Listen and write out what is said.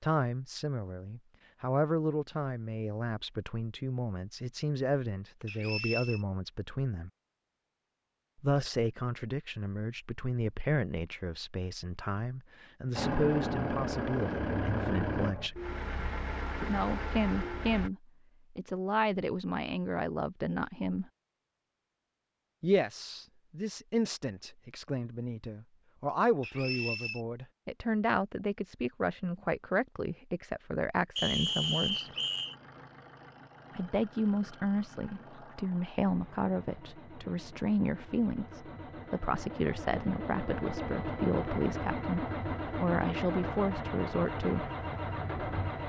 Time, similarly. However little time may elapse between two moments, it seems evident that there will be other moments between them. Thus a contradiction emerged between the apparent nature of space and time and the supposed impossibility of an infinite collection. No, him. It's a lie that it was my anger I loved and not him. Yes, this instant, exclaimed Benito, or I will throw you overboard. It turned out that they could speak Russian quite correctly, except for their accent in some words. I beg you most earnestly, dear Mikhail Makarovich, to restrain your feelings, the prosecutor said in a rapid whisper to the old police captain, or I shall be forced to resort to...